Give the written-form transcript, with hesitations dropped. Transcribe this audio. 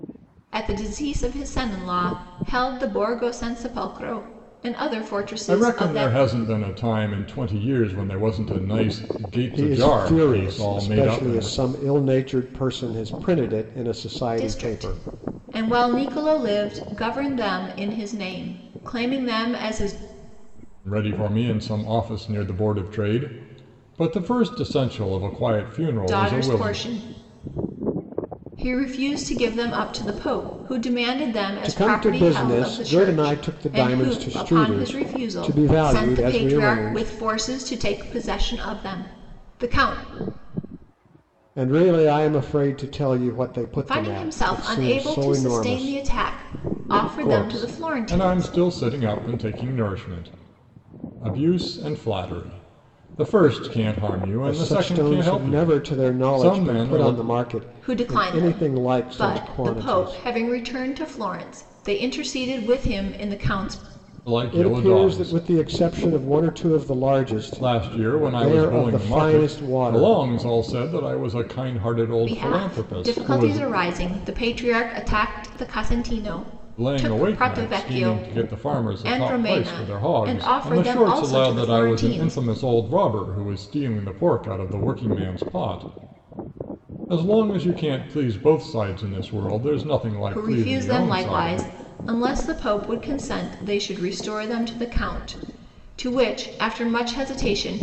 At the decease of his son-in-law, held the Borgo San Sepolcro and other fortresses. I reckon there hasn't been a time in 20 years when there wasn't a nice Gates Ajar furious, all made up. Especially as some ill-natured person has printed it in a society paper. And while Niccolo lived, governed them in his name, claiming them as his... Ready for me in some office near the Board of Trade. But the first essential of a quiet funeral is a will. Portion. He refused to give them up to the Pope, who demanded them as property held of the Church, Gerd and I took the diamonds to Struders, upon his refusal, to be valued sent the Patriarch with forces to take possession of them. The Count. And really I am afraid to tell you what they put them at. Finding himself unable to sustain the attack, offered them to the Florentines. And I'm still sitting up and taking nourishment. Abuse and flattery. The first can't harm you, and the second can't help you. Never to their knowledge been put on the market who declined anything like such quantities. The Pope, having returned to Florence, they interceded with him in the Count's... It appears that with the exception of 1 or 2 of the largest, last year when I was bowling the market, the Longs all said that I was a kind-hearted old philanthropist. Difficulties arising, the Patriarch attacked the Casentino, took Pratovecchio to get the farmers and Romena, for their hogs, and offered them also to the Florentines. That I was an infamous old robber who was stealing the pork out of the working man's pot. As long as you can't please both sides in this world, there's nothing like pleasing your own side. Who refused them likewise, unless the Pope would consent they should restore them to the Count, to which, after much hesitation,